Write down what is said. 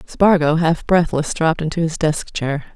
Spargo, half breathless, dropped into his desk chair.